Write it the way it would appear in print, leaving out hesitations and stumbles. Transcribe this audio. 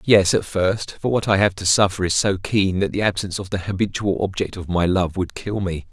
Yes, at first, for what I have to suffer is so keen that the absence of the habitual object of my love would kill me.